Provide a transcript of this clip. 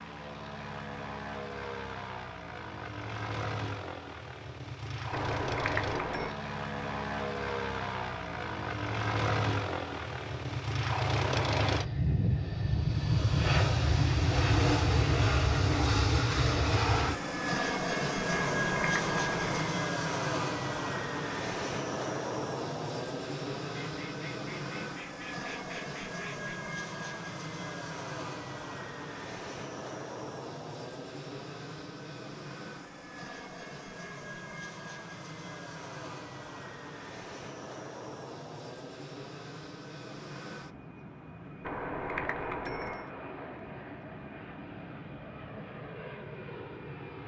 (no speech)